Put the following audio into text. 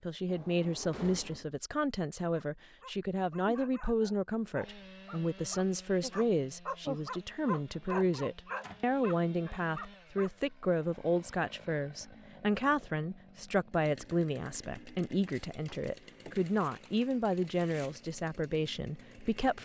Till she had made herself mistress of its contents, however, she could have neither repose nor comfort, and with the sun's first rays she was determined to peruse it. A narrow winding path through a thick grove of old Scotch firs, and Catherine, struck by its gloomy aspect, and eager to enter it, could not, even by the General's disapprobation, be kept